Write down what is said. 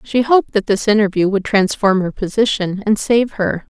She hoped that this interview would transform her position and save her.